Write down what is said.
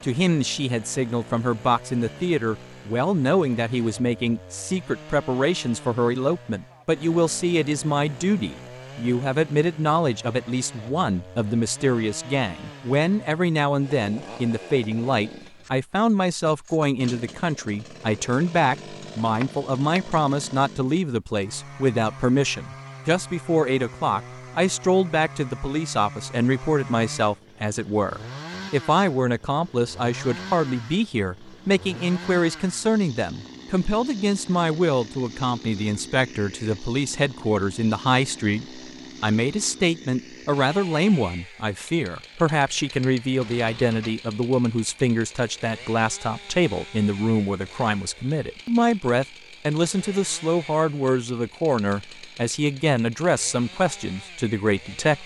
To him, she had signaled from her box in the theater, well knowing that he was making secret preparations for her elopement. "But you will see, it is my duty. You have admitted knowledge of at least one of the mysterious gang." When, every now and then, in the fading light, I found myself going into the country, I turned back, mindful of my promise not to leave the place without permission. Just before 8 o'clock, I strolled back to the police office and reported myself, as it were. If I were an accomplice, I should hardly be here, making inquiries concerning them. Compelled against my will to accompany the inspector to the police headquarters in the High Street, I made a statement, a rather lame one, I fear. Perhaps she can reveal the identity of the woman whose fingers touched that glass-top table in the room where the crime was committed. My breath, and listen to the slow, hard words of the coroner as he again addressed some questions to the great detective.